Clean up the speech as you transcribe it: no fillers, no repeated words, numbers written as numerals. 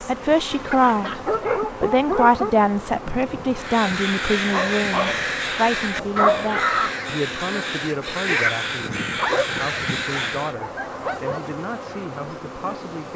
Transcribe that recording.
At first she cried, but then quieted down and sat perfectly stunned in the prisoner's room, waiting to be led back. He had promised to be at a party that afternoon at the house of the king's daughter, and he did not see how he could possibly